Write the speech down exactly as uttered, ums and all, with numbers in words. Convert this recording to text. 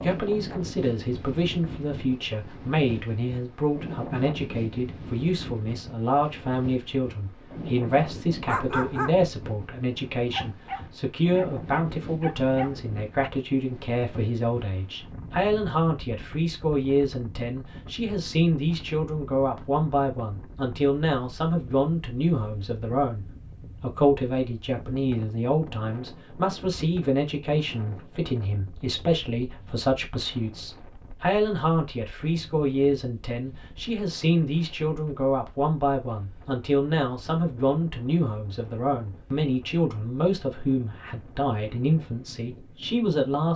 Japanese considers his provision for the future made when he has brought up and educated for usefulness a large family of children. He invests his capital in their support and education, secure of bountiful returns in their gratitude and care for his old age. Hale and hearty at threescore years and ten, she has seen these children grow up one by one, until now some have gone to new homes of their own. A cultivated Japanese of the old times must receive an education fitting him especially for such pursuits. Hale and hearty at threescore years and ten, she has seen these children grow up one by one, until now some have gone to new homes of their own. Many children, most of whom had died in infancy, she was at last